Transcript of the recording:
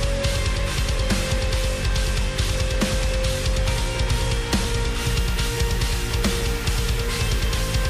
(no speech)